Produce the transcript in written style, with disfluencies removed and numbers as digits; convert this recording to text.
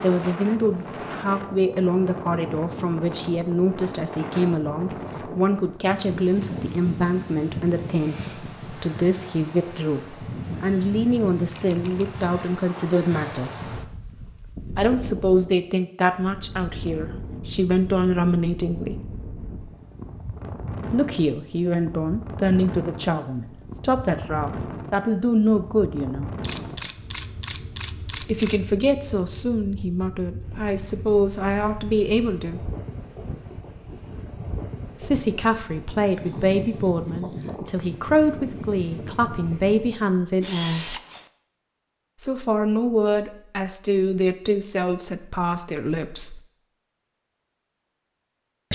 There was a window halfway along the corridor from which he had noticed as he came along. One could catch a glimpse of the embankment and the Thames. To this he withdrew, and leaning on the sill, looked out and considered matters. I don't suppose they think that much out here, she went on ruminatingly. Look here, he went on, turning to the charwoman. Stop that row. That'll do no good, you know. If you can forget so soon, he muttered, I suppose I ought to be able to. Sissy Caffrey played with baby Boardman till he crowed with glee, clapping baby hands in air. So far no word as to their two selves had passed their lips.